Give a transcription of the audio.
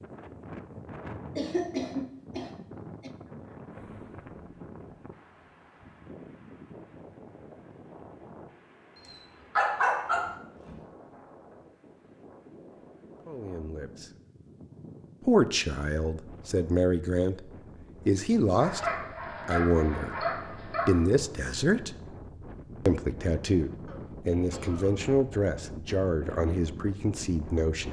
Napoleon lips. Poor child, said Mary Grant. Is he lost? I wonder. In this desert? Simply tattooed, and this conventional dress jarred on his preconceived notion.